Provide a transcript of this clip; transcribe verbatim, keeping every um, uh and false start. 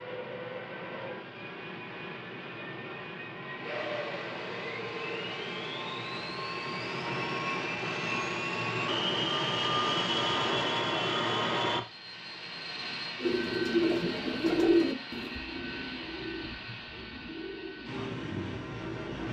(no speech)